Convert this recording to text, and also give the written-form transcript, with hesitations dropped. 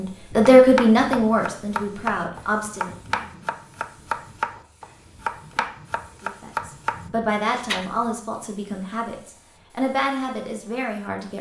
that there could be nothing worse than to be proud, obstinate. But by that time, all his faults had become habits, and a bad habit is very hard to get